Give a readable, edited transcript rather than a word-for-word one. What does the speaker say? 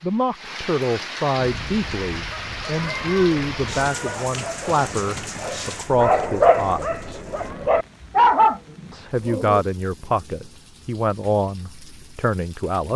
The mock turtle sighed deeply and drew the back of one flapper across his eyes. "Have you got in your pocket?" he went on, turning to Alice.